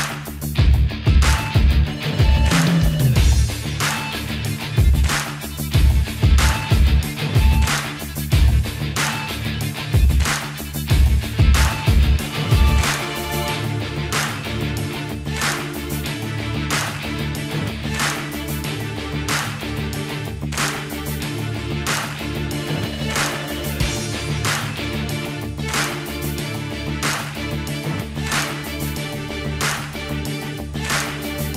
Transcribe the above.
(no speech)